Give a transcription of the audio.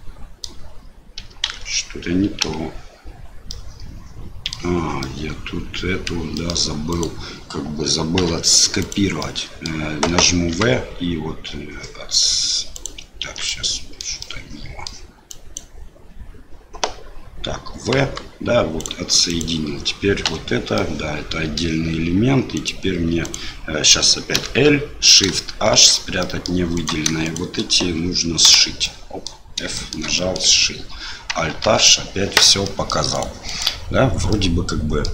Что-то не то. Я тут эту, да, забыл, как бы забыл скопировать. Нажму V и вот так, сейчас что-то мимо. Так, V, да, вот отсоединил. Теперь вот это, да, это отдельный элемент. И теперь мне сейчас опять L, Shift H спрятать не выделенное. Вот эти нужно сшить. Оп, F нажал, сшил. Alt H опять все показал. Да, вроде бы как бы